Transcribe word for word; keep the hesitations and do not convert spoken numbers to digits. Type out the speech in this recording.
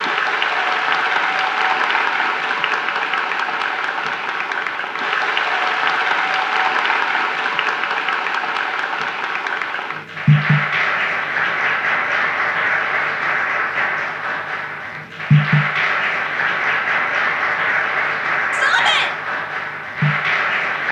(no speech)